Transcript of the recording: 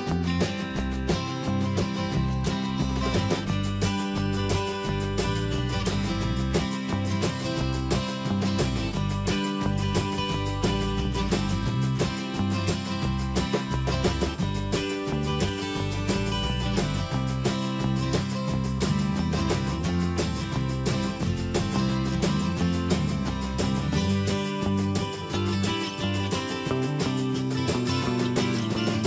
(no speech)